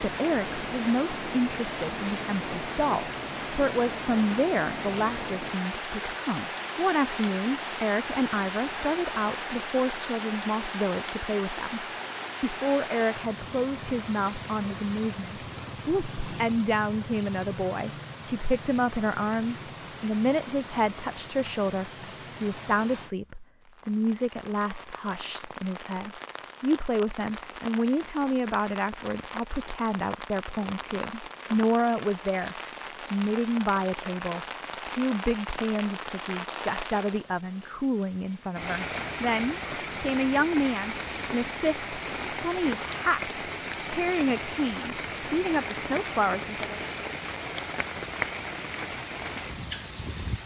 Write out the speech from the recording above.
But Eric was most interested in the empty stall, for it was from there the laughter seemed to come. One afternoon, Eric and Ivra started out to the Forest Children's Moss Village to play with them. Before Eric had closed his mouth on his amusement, whoop, and down came another boy. She picked him up in her arms, and the minute his head touched her shoulder, he was sound asleep. The music at last hushed in his head. You play with them, and when you tell me about it afterwards, I'll pretend I was there playing too. Nora was there, knitting by a table, 2 big pans of cookies just out of the oven, cooling in front of her. Then came a young man in a stiff, funny hat, carrying a key, beating up the snowflowers with it.